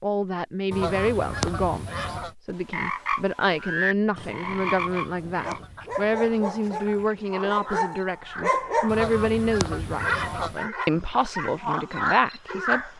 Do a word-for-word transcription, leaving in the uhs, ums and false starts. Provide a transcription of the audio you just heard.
All that may be very well for Gauntlet, said the king, but I can learn nothing from a government like that, where everything seems to be working in an opposite direction from what everybody knows is right. Impossible for me to come back, he said.